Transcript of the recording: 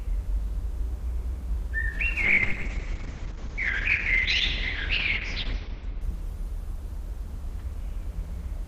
(no speech)